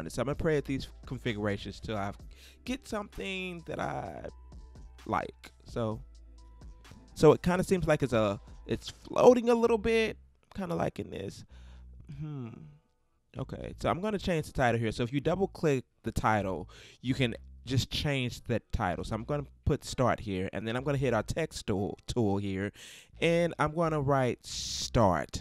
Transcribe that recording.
So I'm gonna play at these configurations till I get something that I like. So it kind of seems like it's floating a little bit. Kind of liking this. Okay, so I'm gonna change the title here. So if you double click the title, you can just change that title. So I'm gonna put start here, and then I'm gonna hit our text tool here, and I'm gonna write start.